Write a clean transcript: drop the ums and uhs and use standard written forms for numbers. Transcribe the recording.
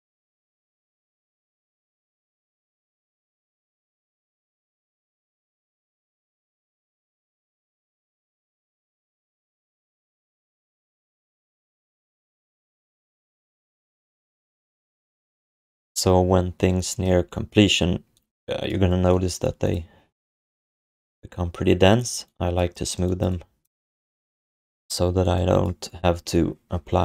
So when things near completion, you're gonna notice that they become pretty dense. I like to smooth them so that I don't have to apply